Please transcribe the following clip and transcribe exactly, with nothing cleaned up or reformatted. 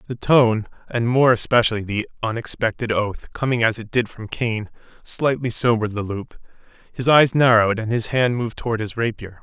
The tone, and more especially the unexpected oath, coming as it did from Kane, slightly sobered the Loop. His eyes narrowed and his hand moved toward his rapier.